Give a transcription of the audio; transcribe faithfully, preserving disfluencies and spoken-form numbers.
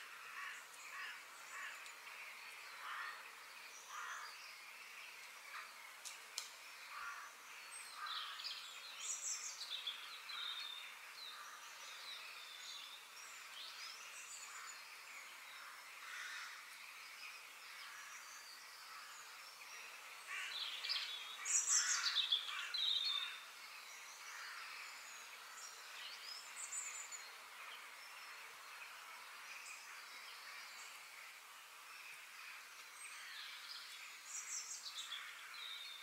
(no speech)